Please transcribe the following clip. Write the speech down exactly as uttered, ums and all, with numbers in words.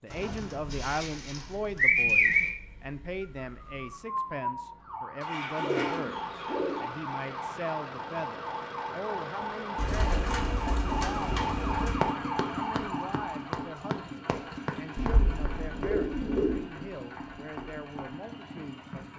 The agents of the island employed the boys, and paid them a sixpence for every dozen birds, that he might sell the feathers. Oh, how many feathers had he got for their cooking, and how many wives of their husbands, and children of their parents, on the green hill, where there were multitudes of